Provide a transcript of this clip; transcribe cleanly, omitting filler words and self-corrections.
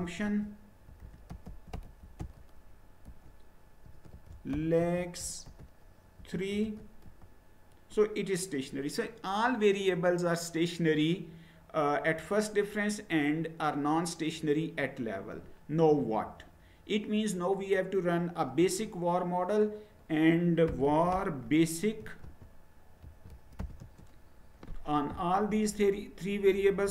function. Legs 3. So it is stationary. So all variables are stationary at first difference and are non-stationary at level. Now what? It means now we have to run a basic var model and var basic on all these three variables